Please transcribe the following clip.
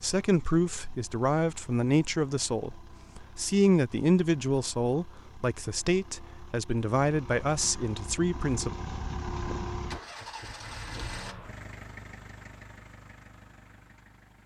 Second proof is derived from the nature of the soul, seeing that the individual soul, like the state, has been divided by us into three principles.